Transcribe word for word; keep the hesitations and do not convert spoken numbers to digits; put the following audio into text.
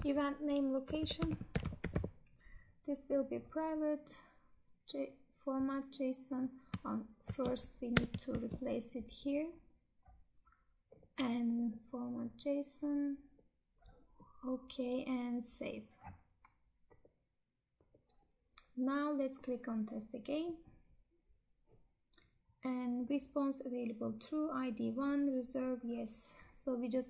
Event name location. This will be private. J format JSON. On first we need to replace it here. And format JSON. Okay, and save. Now let's click on test again. And response available true, I D one, reserve yes. So we just